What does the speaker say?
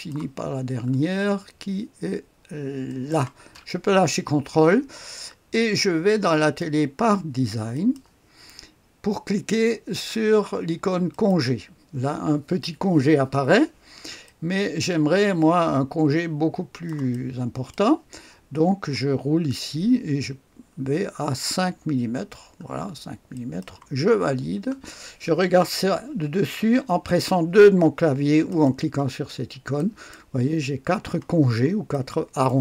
finis par la dernière qui est là. Je peux lâcher CTRL et je vais dans l'atelier Part Design pour cliquer sur l'icône congé. Là, un petit congé apparaît, mais j'aimerais, moi, un congé beaucoup plus important. Donc, je roule ici et je vais à 5 mm. Voilà, 5 mm. Je valide. Je regarde ça de dessus en pressant 2 de mon clavier ou en cliquant sur cette icône. Vous voyez, j'ai 4 congés ou 4 arrondissements.